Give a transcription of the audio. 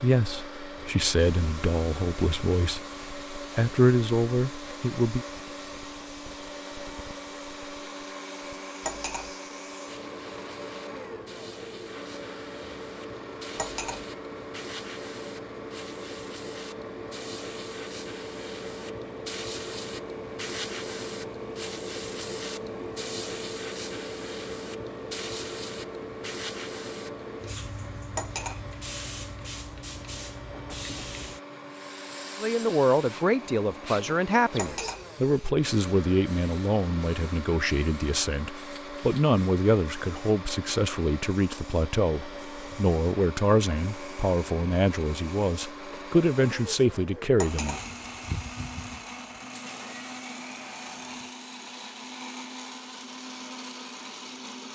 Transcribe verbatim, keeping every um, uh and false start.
"Yes," she said in a dull, hopeless voice. "After it is over, it will be..." In the world a great deal of pleasure and happiness. There were places where the ape-man alone might have negotiated the ascent, but none where the others could hope successfully to reach the plateau, nor where Tarzan, powerful and agile as he was, could have ventured safely to carry them up.